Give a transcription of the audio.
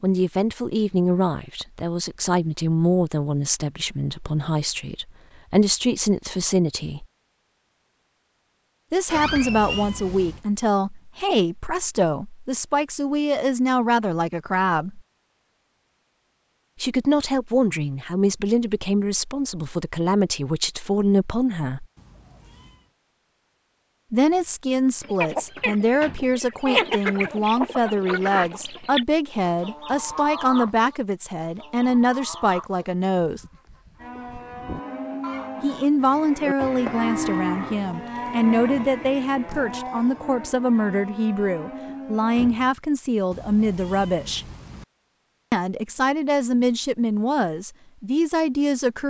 When the eventful evening arrived, there was excitement in more than one establishment upon High Street, and the streets in its vicinity. This happens about once a week until, hey, presto, the spiked zoea is now rather like a crab. She could not help wondering how Miss Belinda became responsible for the calamity which had fallen upon her. Then its skin splits, and there appears a quaint thing with long feathery legs, a big head, a spike on the back of its head, and another spike like a nose. He involuntarily glanced around him and noted that they had perched on the corpse of a murdered Hebrew, lying half concealed amid the rubbish. And, excited as the midshipman was, these ideas occurred